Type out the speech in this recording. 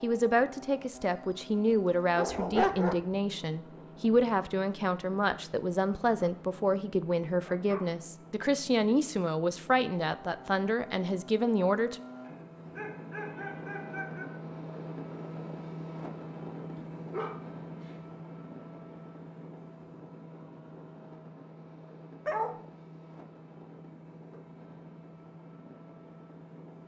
He was about to take a step which he knew would arouse her deep indignation. He would have to encounter much that was unpleasant before he could win her forgiveness. The Cristianissimo was frightened at that thunder and has given the order to...